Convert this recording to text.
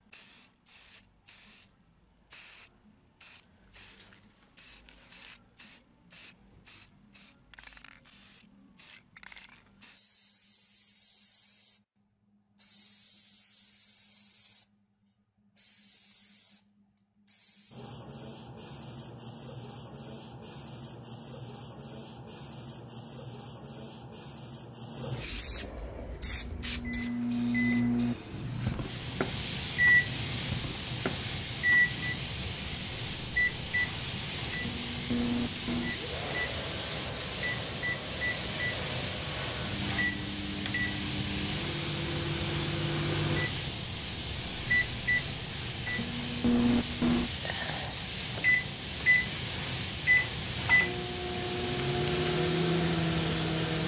(no speech)